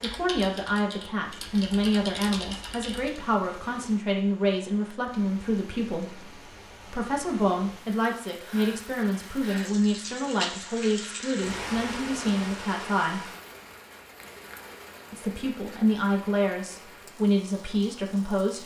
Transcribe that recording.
The cornea of the eye of the cat, and of many other animals, has a great power of concentrating the rays and reflecting them through the pupil. Professor Bohn, at Leipzig, made experiments proving that when the external light is wholly excluded, none can be seen in the cat's eye. It's the pupil, and the eye glares. When it is appeased or composed,